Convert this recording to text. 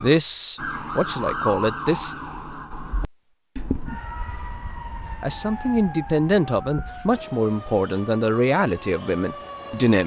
This, what shall I call it, this as something independent of and much more important than the reality of women. Dynamic.